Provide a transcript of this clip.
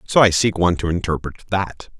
So I seek one to interpret that.